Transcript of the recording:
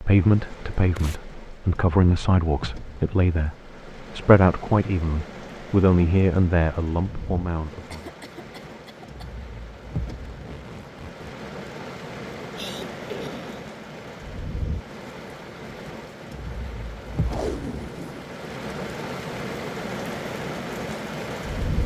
pavement to pavement, and covering the sidewalks, it lay there, spread out quite evenly, with only here and there a lump or mound of rock.